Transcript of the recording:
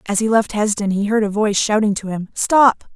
As he left Hesdin, he heard a voice shouting to him, "Stop!